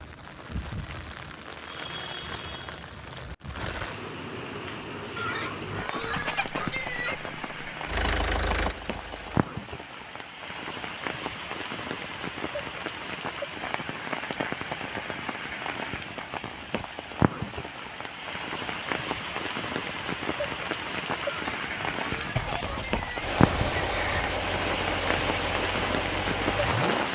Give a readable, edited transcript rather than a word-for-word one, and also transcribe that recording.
(no speech)